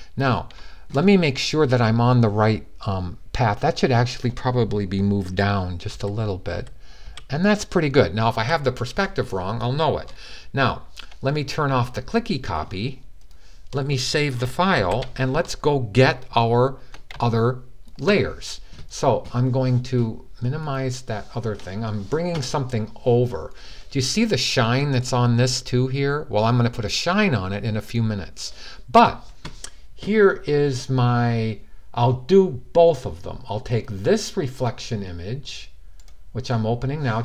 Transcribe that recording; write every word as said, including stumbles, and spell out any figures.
Now, let me make sure that I'm on the right um, path. That should actually probably be moved down just a little bit. And that's pretty good. Now, if I have the perspective wrong, I'll know it. Now, let me turn off the clicky copy. Let me save the file, and let's go get our other layers. So I'm going to minimize that other thing. I'm bringing something over. Do you see the shine that's on this too here? Well, I'm going to put a shine on it in a few minutes. But here is my, I'll do both of them. I'll take this reflection image, which I'm opening now.